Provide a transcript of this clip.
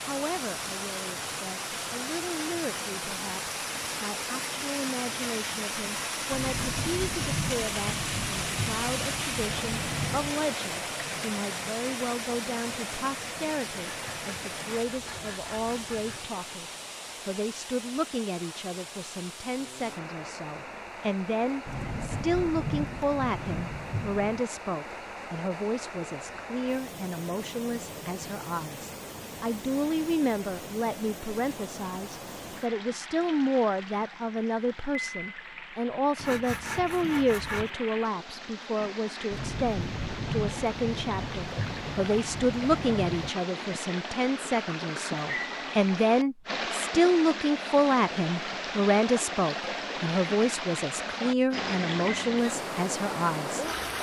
However, I really expect, a little lyrically perhaps, my actual imagination of him when I proceeded to declare that, in a cloud of tradition, of legend, he might very well go down to posterity as the greatest of all great talkers. For they stood looking at each other for some 10 seconds or so, and then, still looking full at him, Miranda spoke, and her voice was as clear and emotionless as her eyes. I duly remember, let me parenthesize, that it was still more that of another person, and also that several years were to elapse before it was to extend to a second chapter, for they stood looking at each other for some 10 seconds or so, and then, still looking full at him, Miranda spoke, and her voice was as clear and emotionless as her eyes.